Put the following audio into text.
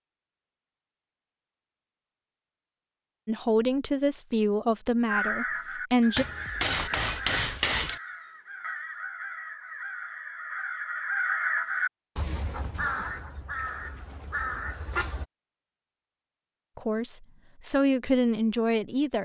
holding to this view of the matter and course, so you couldn't enjoy it either.